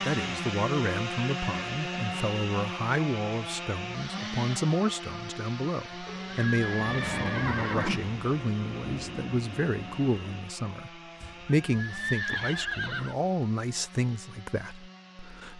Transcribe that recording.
That is, the water ran from the pond and fell over a high wall of stones upon some more stones down below, and made a lot of foam and a rushing, gurgling noise that was very cool in the summer, making you think of ice cream and all nice things like that.